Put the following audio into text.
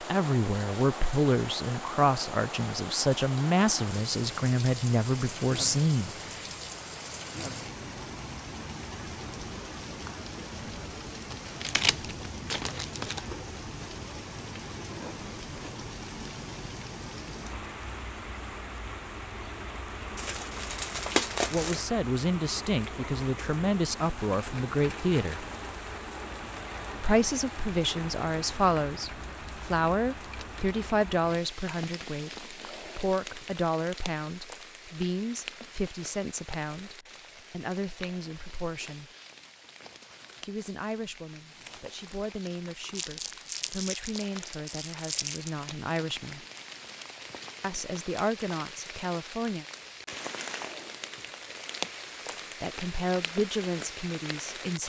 Everywhere were pillars and cross archings of such a massiveness as Graham had never before seen. What was said was indistinct because of the tremendous uproar from the great theatre. Prices of provisions are as follows: flour, $35 per hundredweight; pork, $1 a pound; beans, 50 cents a pound; and other things in proportion. She was an Irishwoman, but she bore the name of Schubert, from which we may infer that her husband was not an Irishman. As the Argonauts of California, that compelled vigilance committees in